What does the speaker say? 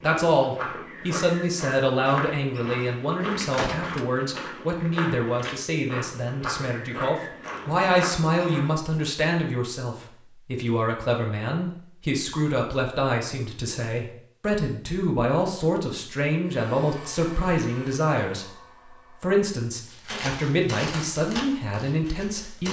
That's all," he suddenly said aloud angrily, and wondered himself afterwards what need there was to say this then to Smerdyakoff. "Why I smile you must understand of yourself, if you are a clever man," his screwed up left eye seemed to say, "fretted, too, by all sorts of strange and almost surprising desires. For instance, after midnight he suddenly had an intense